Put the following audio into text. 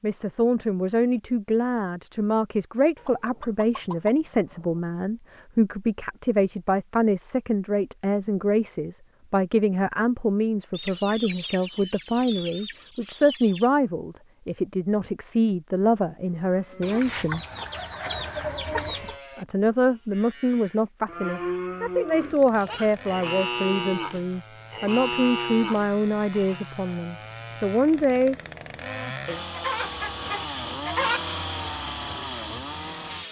Mr. Thornton was only too glad to mark his grateful approbation of any sensible man who could be captivated by Fanny's second-rate airs and graces, by giving her ample means for providing herself with the finery which certainly rivalled, if it did not exceed, the lover in her estimation. At another, the mutton was not fat enough. I think they saw how careful I was to leave them free, and not to intrude my own ideas upon them. So one day...